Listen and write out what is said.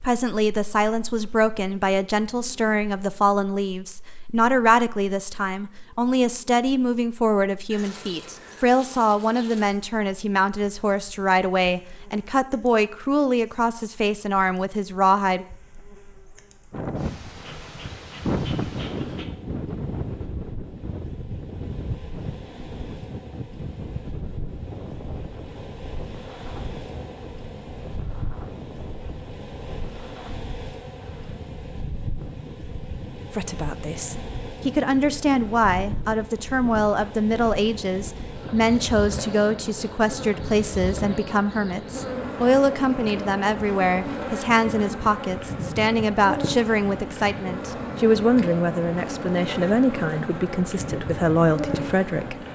Presently the silence was broken by a gentle stirring of the fallen leaves, not erratically this time, only a steady moving forward of human feet. Frale saw one of the men turn as he mounted his horse to ride away, and cut the boy cruelly across his face and arm with his rawhide. Fret about this. He could understand why, out of the turmoil of the Middle Ages, men chose to go to sequestered places and become hermits. Hoyle accompanied them everywhere, his hands in his pockets, standing about, shivering with excitement. She was wondering whether an explanation of any kind would be consistent with her loyalty to Frederick.